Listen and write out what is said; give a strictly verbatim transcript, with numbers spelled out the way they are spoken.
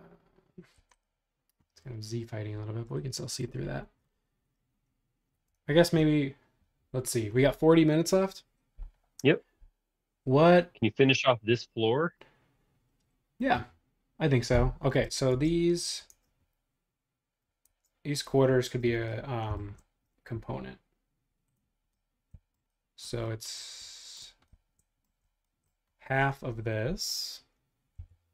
it's kind of Z fighting a little bit, but we can still see through that. I guess maybe, let's see, we got forty minutes left. Yep. What? Can you finish off this floor? Yeah, I think so. Okay, so these these quarters could be a um, component. So it's half of this.